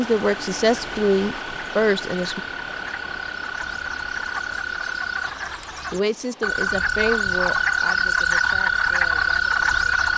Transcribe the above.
It worked successfully first in the weight system is a favorable object of attack for a radical person.